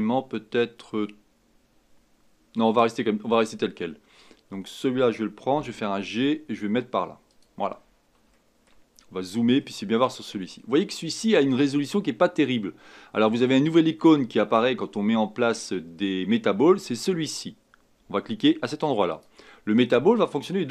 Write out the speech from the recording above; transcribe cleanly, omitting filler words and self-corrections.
Peut-être... Non, on va rester tel quel. Donc celui-là, je vais le prendre, je vais faire un G et je vais mettre par là. Voilà. On va zoomer, puis c'est bien voir sur celui-ci. Vous voyez que celui-ci a une résolution qui n'est pas terrible. Alors vous avez une nouvelle icône qui apparaît quand on met en place des métaballs, c'est celui-ci. On va cliquer à cet endroit-là. Le métaball va fonctionner